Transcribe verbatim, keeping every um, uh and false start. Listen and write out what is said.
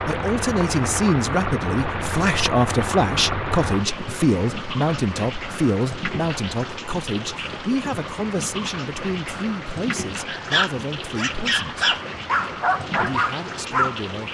By alternating scenes rapidly, flash after flash, cottage, field, mountaintop, field, mountaintop, cottage, we have a conversation between three places rather than three persons. We have explored the